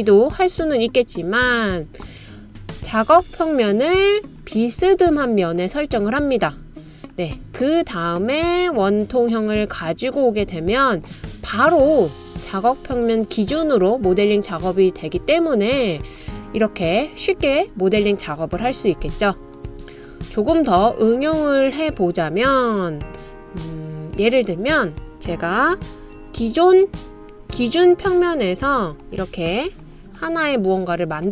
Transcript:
도 할 수는 있겠지만 작업 평면을 비스듬한 면에 설정을 합니다. 네, 그 다음에 원통형을 가지고 오게 되면 바로 작업 평면 기준으로 모델링 작업이 되기 때문에 이렇게 쉽게 모델링 작업을 할 수 있겠죠. 조금 더 응용을 해보자면 예를 들면 제가 기준 평면에서 이렇게 하나의 무언가를